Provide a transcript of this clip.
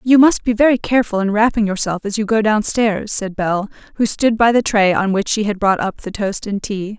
"You must be very careful in wrapping yourself as you go downstairs," said Belle, who stood by the tray on which she had brought up the toast and tea.